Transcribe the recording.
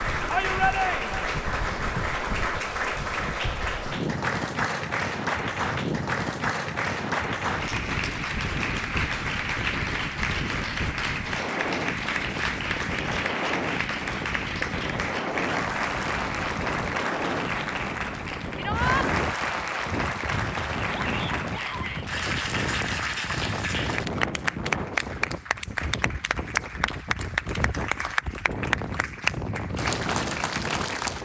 Are you ready? You know what?